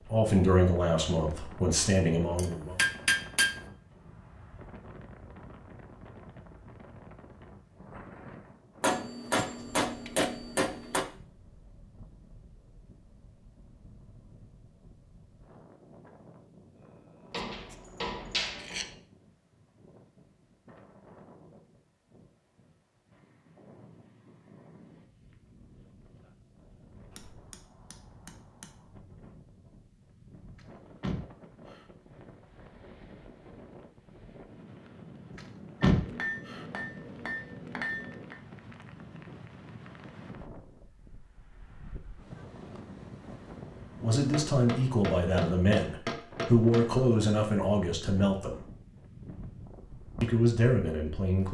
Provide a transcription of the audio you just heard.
often during the last month when standing among them. Was it this time equal by that of the men, who wore clothes enough in August to melt them? The speaker was Derriman in plain clothes.